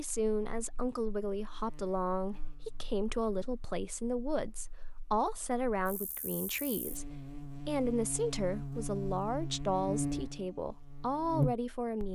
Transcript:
Soon as Uncle Wiggily hopped along, he came to a little place in the woods, all set around with green trees. And in the center was a large doll's tea table, all ready for a meal.